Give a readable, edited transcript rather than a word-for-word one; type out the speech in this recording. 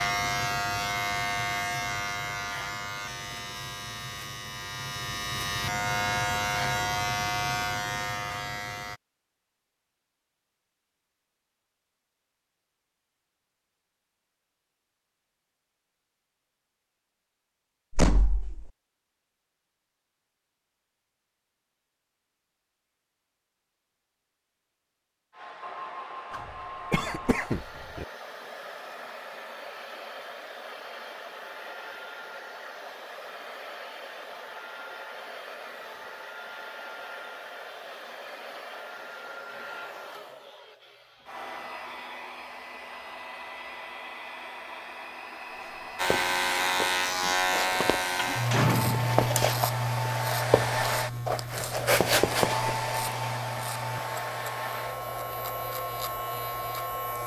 (no speech)